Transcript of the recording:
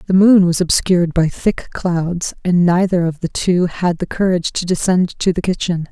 The moon was obscured by thick clouds, and neither of the two had the courage to descend to the kitchen.